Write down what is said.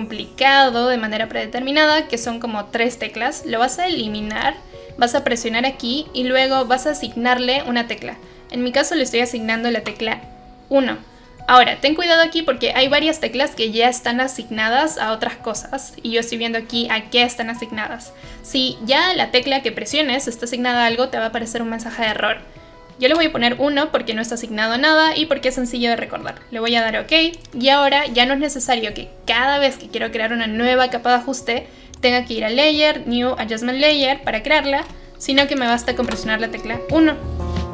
complicado de manera predeterminada, que son como 3 teclas, lo vas a eliminar, vas a presionar aquí y luego vas a asignarle una tecla. En mi caso le estoy asignando la tecla 1. Ahora, ten cuidado aquí porque hay varias teclas que ya están asignadas a otras cosas y yo estoy viendo aquí a qué están asignadas. Si ya la tecla que presiones está asignada a algo, te va a aparecer un mensaje de error. Yo le voy a poner 1 porque no está asignado a nada y porque es sencillo de recordar. Le voy a dar OK y ahora ya no es necesario que cada vez que quiero crear una nueva capa de ajuste tenga que ir a Layer, New Adjustment Layer para crearla, sino que me basta con presionar la tecla 1.